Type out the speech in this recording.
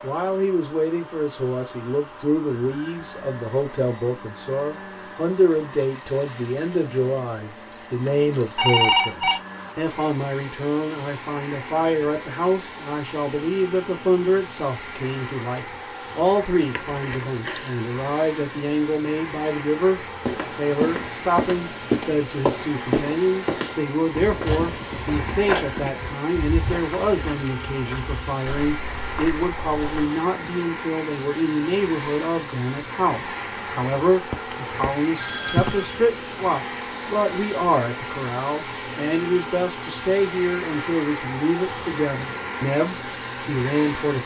While he was waiting for his horse, he looked through the leaves of the hotel book, and saw under a date towards the end of July the name of Colonel Trench. If on my return I find a fire at the house, I shall believe that the thunder itself came to life. All three climbed the bank and arrived at the angle made by the river. The sailor, stopping, said to his two companions, they would therefore be safe at that time, and if there was any occasion for firing, it would probably not be until they were in the neighborhood of Granite House. However, the colonists kept a strict watch, but we are at the corral, and it is best to stay here until we can leave it together. Neb, he ran toward a